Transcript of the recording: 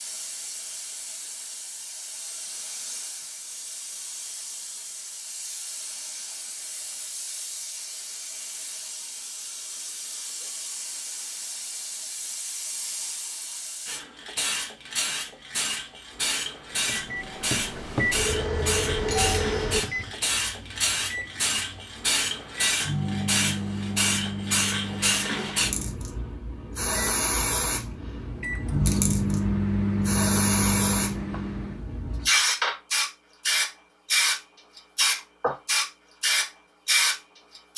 (no speech)